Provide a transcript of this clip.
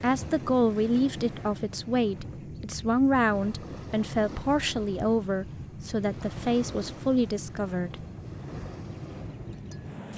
As the gull relieved it of its weight, it swung round and fell partially over, so that the face was fully discovered.